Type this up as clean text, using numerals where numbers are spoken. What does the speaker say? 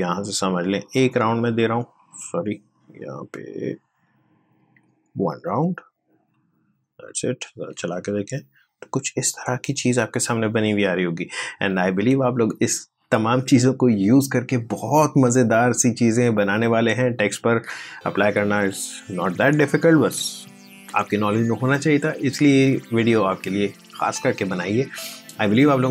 यहाँ से समझ लें 1 राउंड में दे रहा हूँ, सॉरी यहाँ पे 1 राउंड, दैट्स इट। चला के देखें तो कुछ इस तरह की चीज़ आपके सामने बनी हुई आ रही होगी। एंड आई बिलीव आप लोग इस तमाम चीज़ों को यूज़ करके बहुत मज़ेदार सी चीज़ें बनाने वाले हैं। टेक्स्ट पर अप्लाई करना इज़ नॉट दैट डिफ़िकल्ट, बस आपकी नॉलेज में होना चाहिए था, इसलिए वीडियो आपके लिए ख़ास करके बनाई है। आई बिलीव आप लोग